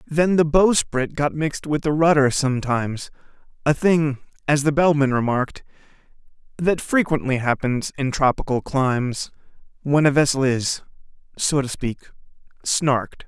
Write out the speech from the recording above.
Then the bowsprit got mixed with the rudder sometimes, a thing, as the bellman remarked, that frequently happens in tropical climes, when a vessel is, so to speak, snarked.